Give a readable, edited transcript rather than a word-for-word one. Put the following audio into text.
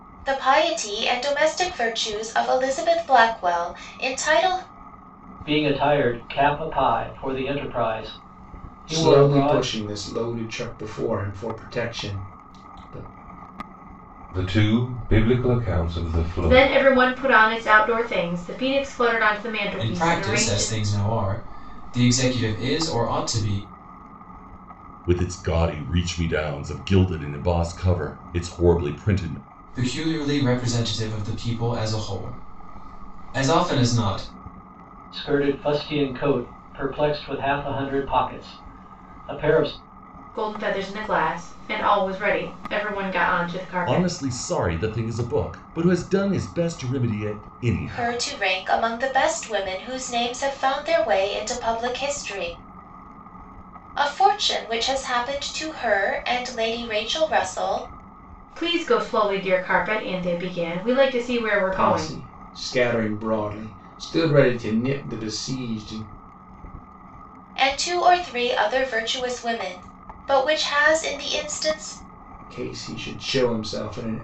The piety and domestic virtues of Elizabeth Blackwell, entitled Being Attired Cap a Pie for the Enterprise. Slowly pushing this loaded truck before him for protection. The two biblical accounts of the flood. Then everyone put on its outdoor things. The phoenix fluttered onto the mantelpiece. In practice, as things now are, the executive is, or ought to be, with its gaudy reach-me-downs of gilded and embossed cover, its horribly printed, peculiarly representative of the people as a whole. As often as not, skirted fustian coat, perplexed with 100 pockets, a pair of golden feathers in a glass, and all was ready. Everyone got onto the carpet. Honestly sorry the thing is a book, but who has done his best to remedy it anyhow. Her to rank among the best women whose names have found their way into public history. A fortune which has happened to her and Lady Rachel Russell. Please go slowly, dear carpet, and they began. We like to see where we're going. Scattering broadly, stood ready to nip the besieged. And 2 or 3 other virtuous women, but which has in the instance, case he should show himself in an